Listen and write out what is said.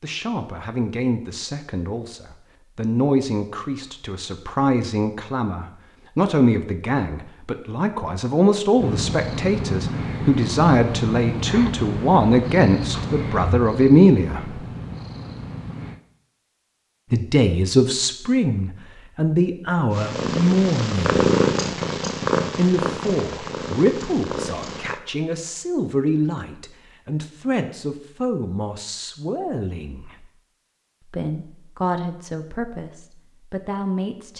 The sharper having gained the second also, the noise increased to a surprising clamour, not only of the gang, but likewise of almost all the spectators, who desired to lay 2 to 1 against the brother of Emilia. The day is of spring, and the hour morning. In the fore, ripples are catching a silvery light, and threads of foam are swirling. Ben, God had so purposed, but thou madest